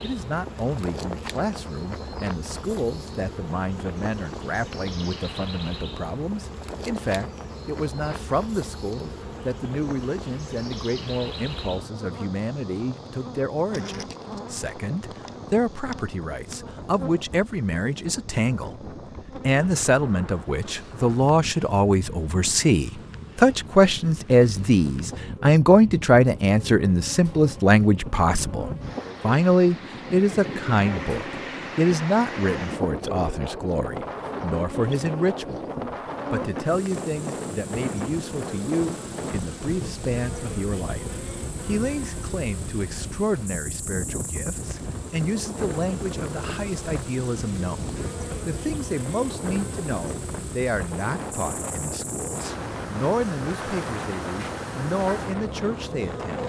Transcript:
It is not only in the classroom and the schools that the minds of men are grappling with the fundamental problems. In fact, it was not from the schools that the new religions and the great moral impulses of humanity took their origin. Second, there are property rights, of which every marriage is a tangle, and the settlement of which the law should always oversee. Such questions as these I am going to try to answer in the simplest language possible. Finally, it is a kind book. It is not written for its author's glory, nor for his enrichment, but to tell you things that may be useful to you in the brief span of your life. He lays claim to extraordinary spiritual gifts and uses the language of the highest idealism known. The things they most need to know, they are not taught in the schools, nor in the newspapers they read, nor in the church they attend.